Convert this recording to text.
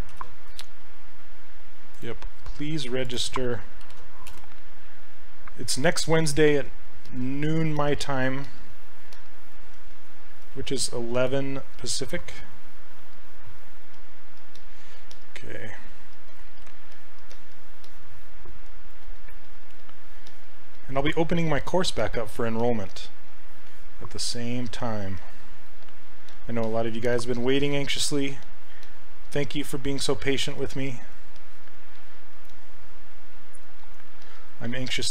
Yep, please register. It's next Wednesday at noon my time, which is 11 Pacific. Okay. And I'll be opening my course back up for enrollment at the same time. I know a lot of you guys have been waiting anxiously. Thank you for being so patient with me. I'm anxious